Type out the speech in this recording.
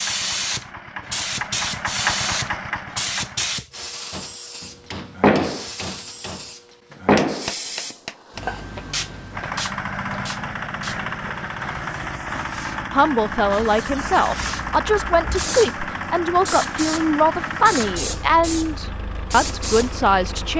Humble fellow like himself. I just went to sleep and woke up feeling rather funny and... That's good-sized change.